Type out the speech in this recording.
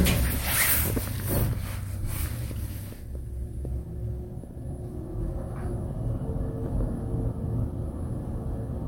(no speech)